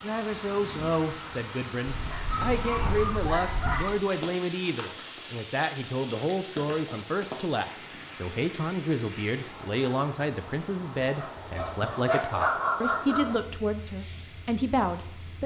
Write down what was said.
Rather so, said Gudbrand. I can't praise my luck, nor do I blame it either. And with that he told the whole story from first to last. So Hacon Grizzlebeard lay alongside the princess's bed and slept like a top. He did look towards her, and he bowed,